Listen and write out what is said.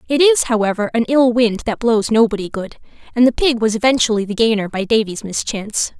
It is, however, an ill wind that blows nobody good, and the pig was eventually the gainer by Davy's mischance.